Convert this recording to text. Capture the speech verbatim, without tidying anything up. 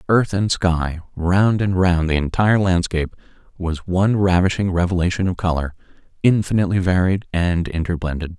Earth and sky, round and round the entire landscape, was one ravishing revelation of color, infinitely varied and interblended.